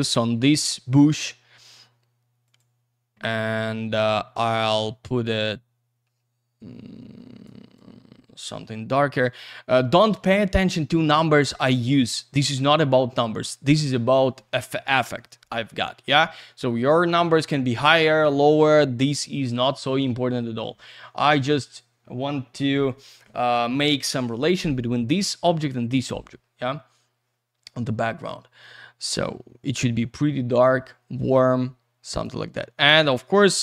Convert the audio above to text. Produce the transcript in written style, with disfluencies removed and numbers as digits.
on this bush, and I'll put it something darker. Don't pay attention to numbers I use. This is not about numbers. This is about effect I've got. Yeah, so your numbers can be higher, lower. This is not so important at all. I just want to make some relation between this object and this object, yeah, on the background. So it should be pretty dark, warm, something like that. And of course,